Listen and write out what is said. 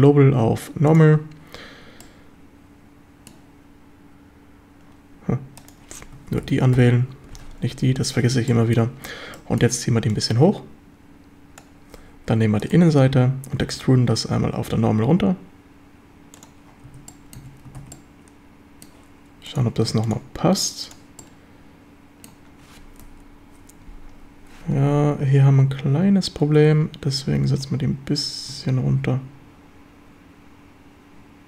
Global auf Normal. Nur die anwählen, nicht die, das vergesse ich immer wieder. Und jetzt ziehen wir die ein bisschen hoch. Dann nehmen wir die Innenseite und extruden das einmal auf der Normal runter. Schauen, ob das nochmal passt. Ja, hier haben wir ein kleines Problem, deswegen setzen wir die ein bisschen runter.